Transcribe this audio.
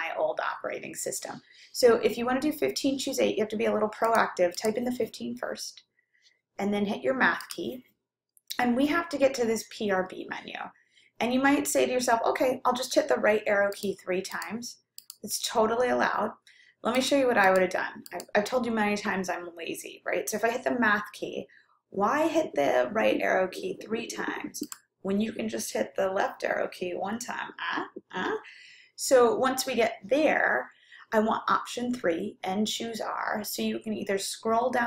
my old operating system. So if you want to do 15, choose 8, you have to be a little proactive. Type in the 15 first, and then hit your math key. And we have to get to this PRB menu. And you might say to yourself, okay, I'll just hit the right arrow key 3 times. It's totally allowed. Let me show you what I would have done. I've told you many times I'm lazy, right? So if I hit the math key, why hit the right arrow key 3 times when you can just hit the left arrow key 1 time? So once we get there, I want option 3 and choose R. So you can either scroll down